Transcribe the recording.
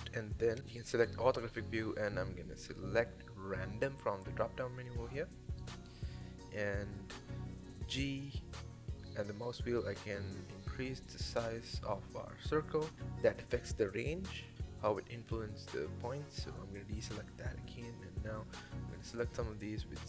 and then you can select orthographic view, and I'm gonna select random from the drop down menu over here, and G and the mouse wheel I can increase the size of our circle. That affects the range, how it influences the points, so I'm going to deselect that again, and now I'm going to select some of these with